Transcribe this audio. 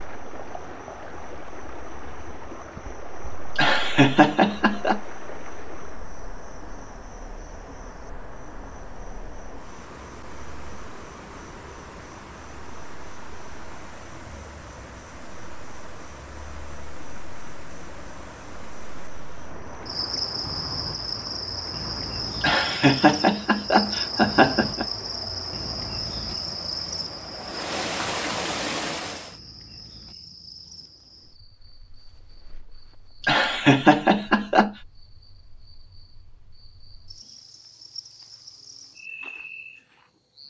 (no speech)